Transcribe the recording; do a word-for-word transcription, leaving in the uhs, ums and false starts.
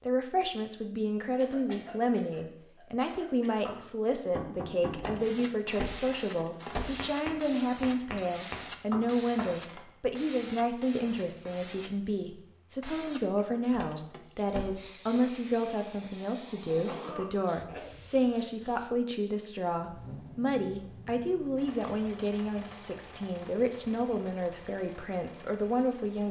The refreshments would be incredibly weak lemonade, and I think we might solicit the cake as they do for church sociables. He's shined and happy and pale, and no wonder, but he's as nice and interesting as he can be. Suppose we go over now. That is, unless you girls have something else to do, at the door, saying as she thoughtfully chewed a straw. Muddy, I do believe that when you're getting on to sixteen, the rich nobleman or the fairy prince, or the wonderful young